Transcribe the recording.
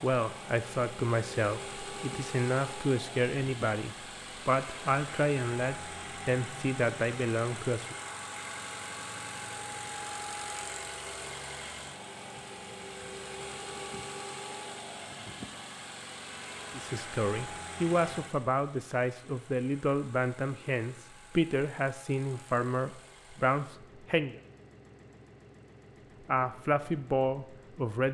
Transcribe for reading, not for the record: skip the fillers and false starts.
Well, I thought to myself, it is enough to scare anybody, but I'll try and let them see that I belong to a story. He was of about the size of the little bantam hens Peter has seen in Farmer Brown's hen. A fluffy ball of red